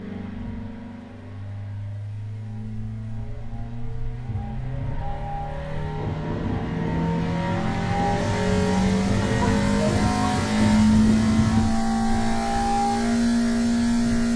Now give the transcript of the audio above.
(no speech)